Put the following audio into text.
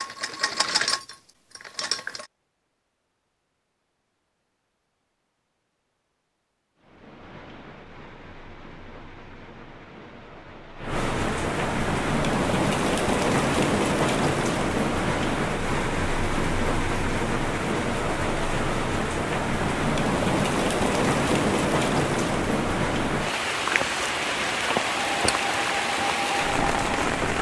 (no speech)